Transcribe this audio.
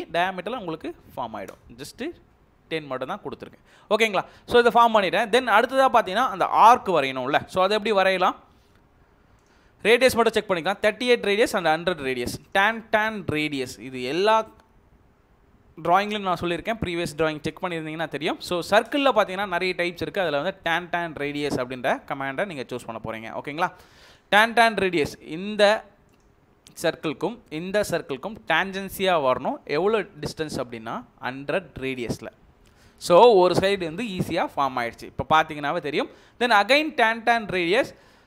டயாமீட்டரில் உங்களுக்கு ஃபார்ம் ஆகிடும். ஜஸ்ட்டு 10 மட்டும் தான் கொடுத்துருக்கேன். ஓகேங்களா? ஸோ இதை ஃபார்ம் பண்ணிட்டேன். தென் அடுத்ததாக பார்த்தீங்கன்னா அந்த ஆர்க் வரையணும்ல. ஸோ அதை எப்படி வரையலாம்? ரேடியஸ் மட்டும் செக் பண்ணிக்கலாம். 38 radius and 100 radius. tan radius இது எல்லா ட்ராயிங்லையும் நான் சொல்லியிருக்கேன். ப்ரீவியஸ் ட்ராயிங் செக் பண்ணியிருந்தீங்கன்னா தெரியும். ஸோ சர்க்கிளில் பார்த்தீங்கன்னா நிறைய டைப்ஸ் இருக்குது. அதில் வந்து tan ரேடியஸ் அப்படின்ற கமாண்டை நீங்கள் சூஸ் பண்ண போகிறீங்க. ஓகேங்களா? tan ரேடியஸ் இந்த சர்க்கிள்க்கும் இந்த சர்க்கிள்க்கும் டேஞ்சன்சியாக வரணும். எவ்வளோ டிஸ்டன்ஸ் அப்படின்னா 100 ரேடியஸில். ஸோ ஒரு சைடு வந்து ஈஸியாக ஃபார்ம் ஆகிடுச்சு. இப்போ பார்த்தீங்கன்னாவே தெரியும். Then again tan radius